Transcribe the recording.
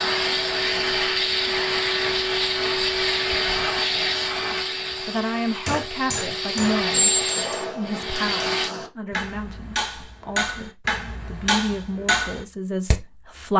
but that I am held captive by the man in his palace under the mountain. Also, the beauty of mortals is as flat